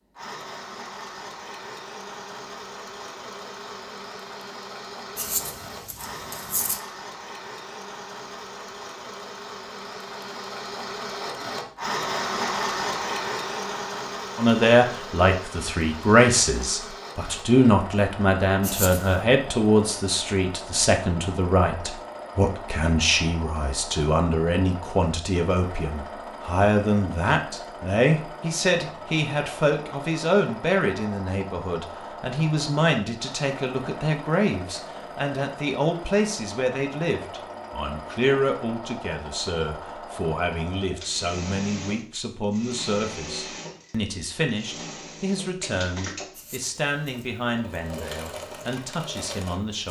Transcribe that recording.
Honor there like the 3 graces, but do not let Madame turn her head towards the street, the second to the right. What can she rise to under any quantity of opium? Higher than that, eh? He said he had folk of his own buried in the neighbourhood, and he was minded to take a look at their graves, and at the old places where they'd lived. I'm clearer altogether, sir, for having lived so many weeks upon the surface. When it is finished, he has returned, is standing behind Vendale, and touches him on the shoulder.